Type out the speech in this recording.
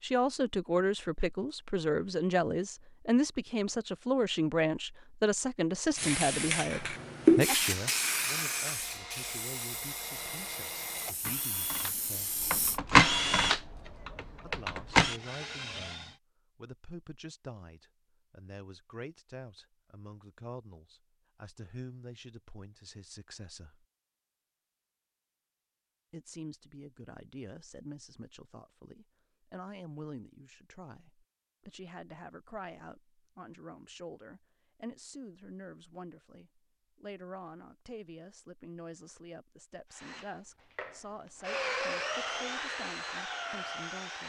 She also took orders for pickles, preserves, and jellies, and this became such a flourishing branch that a second assistant had to be hired. Next year, one of us will take away your beautiful princess, if you do not take care. At last, they arrived in Rome, where the Pope had just died, and there was great doubt among the cardinals as to whom they should appoint as his successor. It seems to be a good idea, said Mrs. Mitchell thoughtfully, and I am willing that you should try. But she had to have her cry out on Jerome's shoulder, and it soothed her nerves wonderfully. Later on, Octavia, slipping noiselessly up the steps in the dusk, saw a sight that was fixed astonishment, crimson darkly.